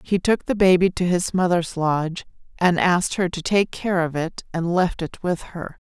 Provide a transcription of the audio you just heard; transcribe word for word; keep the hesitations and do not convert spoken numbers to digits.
He took the baby to his mother's lodge and asked her to take care of it and left it with her.